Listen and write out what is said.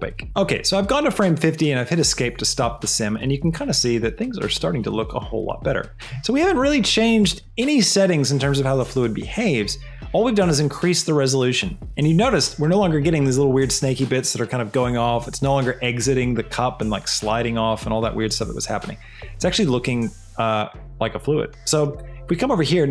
quick. Okay, so I've gone to frame 50 and I've hit escape to stop the sim, and you can kind of see that things are starting to look a whole lot better. So we haven't really changed any settings in terms of how the fluid behaves. All we've done is increase the resolution. And you noticed we're no longer getting these little weird snaky bits that are kind of going off. It's no longer exiting the cup and like sliding off and all that weird stuff that was happening. It's actually looking like a fluid. So if we come over here,